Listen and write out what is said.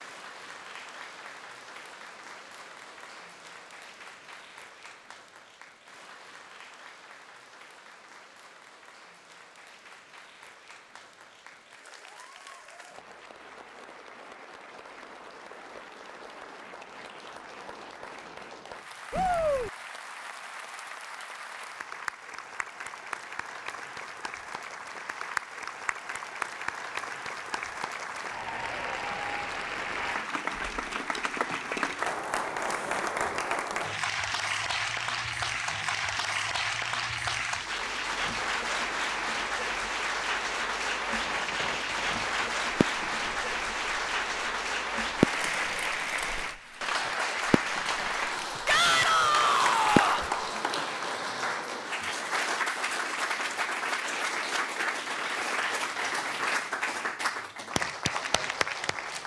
(no speech)